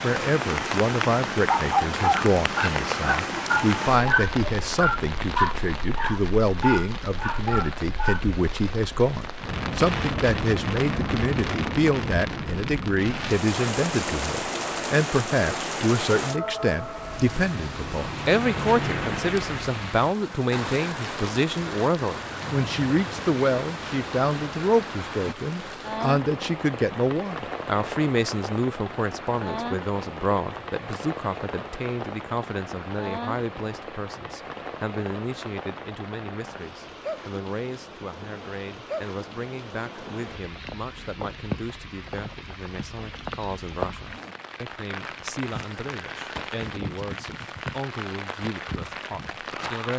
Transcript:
Wherever one of our brickmakers has gone in the South, we find that he has something to contribute to the well-being of the community into which he has gone. Something that has made the community feel that, in a degree, it is indebted to him, and perhaps, to a certain extent, dependent upon him. Every courtier considers himself bound to maintain his position or authority. When she reached the well, she found that the rope was broken, and that she could get no water. Our Freemasons knew from correspondence with those abroad that Bezúkhov had obtained the confidence of many highly placed persons, had been initiated into many mysteries, had been raised to a higher grade, and was bringing back with him much that might conduce to the advantage of the Masonic cause in Russia. Nicknamed Sila Andreevich, and the words Uncle will give it to us hot.